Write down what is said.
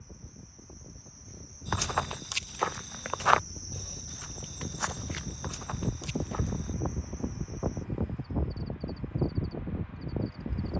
(no speech)